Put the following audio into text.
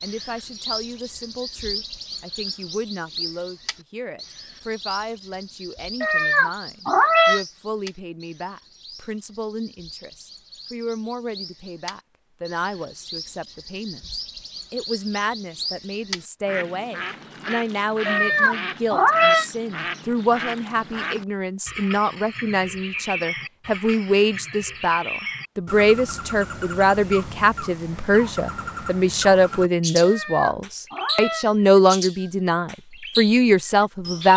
And if I should tell you the simple truth, I think you would not be loath to hear it. For if I have lent you anything of mine, you have fully paid me back, principal and interest, for you were more ready to pay back than I was to accept the payment. It was madness that made me stay away, and I now admit my guilt and sin. Through what unhappy ignorance in not recognizing each other have we waged this battle? The bravest Turk would rather be a captive in Persia than be shut up within those walls. Right shall no longer be denied, for you yourself have avowed